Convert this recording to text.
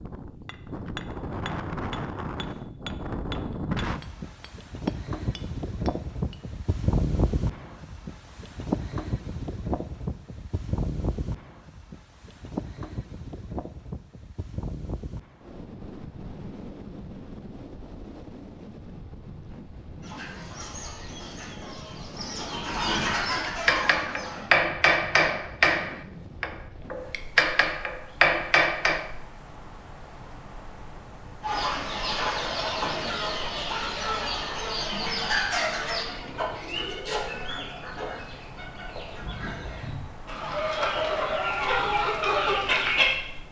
(no speech)